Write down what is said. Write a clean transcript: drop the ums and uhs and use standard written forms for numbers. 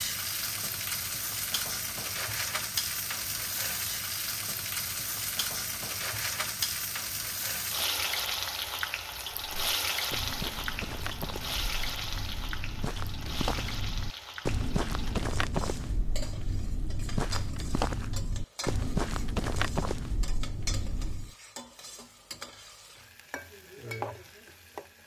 (no speech)